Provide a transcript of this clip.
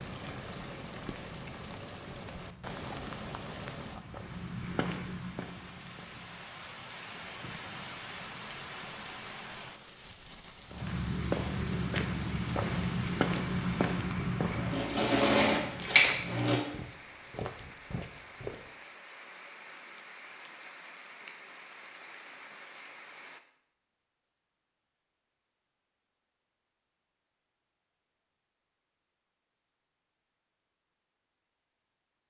(no speech)